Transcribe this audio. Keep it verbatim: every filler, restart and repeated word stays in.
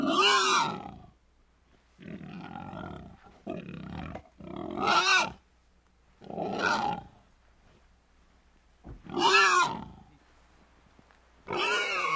(no speech)